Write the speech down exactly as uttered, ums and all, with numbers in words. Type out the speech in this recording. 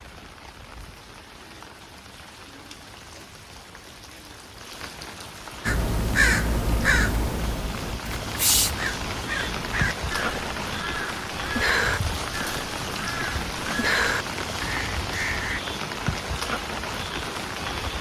(no speech)